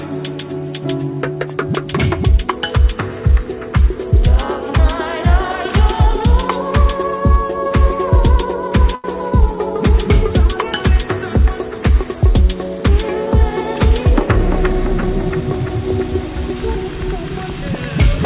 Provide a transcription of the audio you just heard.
(no speech)